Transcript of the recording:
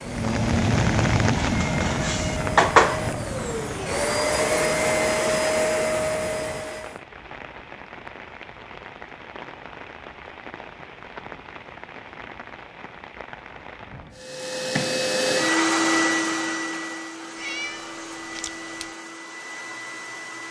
(no speech)